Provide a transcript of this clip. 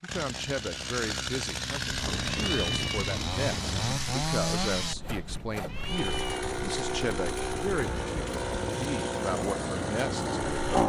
He found Chebet very busy hunting for materials for that nest because, as he explained to Peter, Mrs. Chebet very particular indeed about what her guests